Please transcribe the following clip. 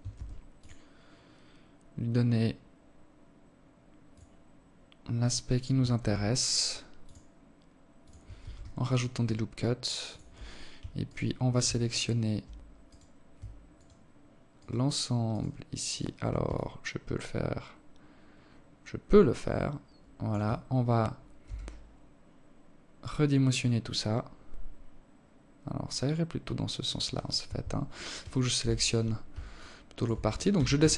lui donner l'aspect qui nous intéresse en rajoutant des loop cuts. Et puis on va sélectionner l'ensemble ici. Alors je peux le faire. Voilà, on va redimensionner tout ça. Alors ça irait plutôt dans ce sens là en fait. Faut que je sélectionne plutôt l'autre partie. Donc je